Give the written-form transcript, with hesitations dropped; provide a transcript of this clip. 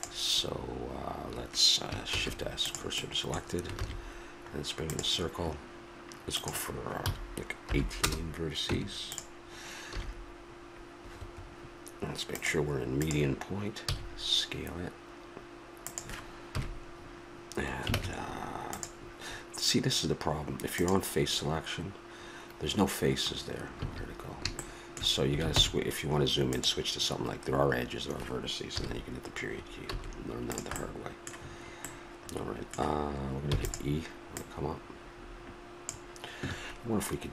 So let's Shift S, cursor selected. Let's bring in a circle. Let's go for like 18 vertices. Let's make sure we're in median point. Scale it. And see, this is the problem. If you're on face selection, there's no faces there. Where to go? So you gotta switch. If you want to zoom in, switch to something like there are edges, there are vertices, and then you can hit the period key. Learn that the hard way. All right, we're gonna hit E. We're gonna come up. I wonder if we could